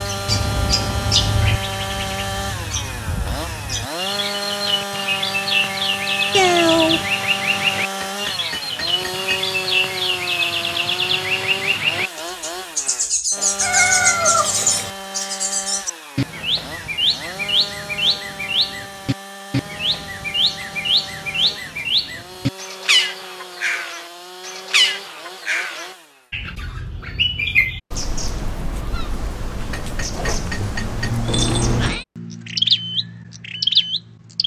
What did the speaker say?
(no speech)